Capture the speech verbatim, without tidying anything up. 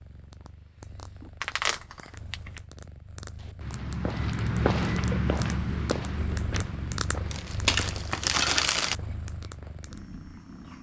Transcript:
(no speech)